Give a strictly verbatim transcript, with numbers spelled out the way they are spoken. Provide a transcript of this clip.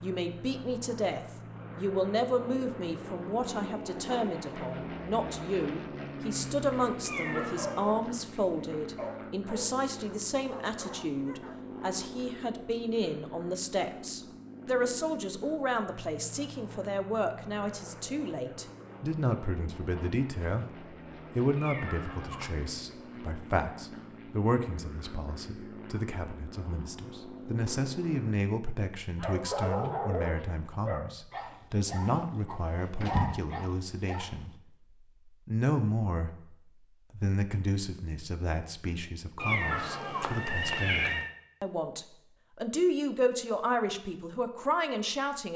You may beat me to death. You will never move me from what I have determined upon, not you." He stood amongst them with his arms folded, in precisely the same attitude as he had been in on the steps. "There are soldiers all round the place seeking for their work now it is too late." Did not prudence forbid the detail, it would not be difficult to trace, by facts, the workings of this policy to the cabinets of ministers. The necessity of naval protection to external or maritime commerce does not require particular elucidation, no more than the conduciveness of that species of commerce to the prosperity I want. And do you go to your Irish people, who are crying and shouting